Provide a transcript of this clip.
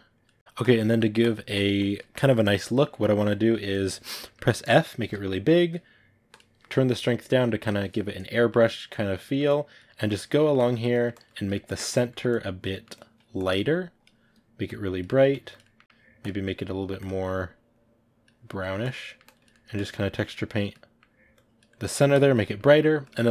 Okay, and then to give a kind of a nice look, what I want to do is press F, make it really big, turn the strength down to kind of give it an airbrush kind of feel, and just go along here and make the center a bit lighter, make it really bright, maybe make it a little bit more brownish, and just kind of texture paint the center there, make it brighter, and then